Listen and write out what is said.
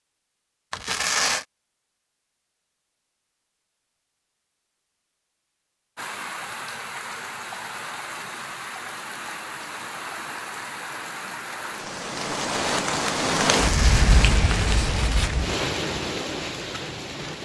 (no speech)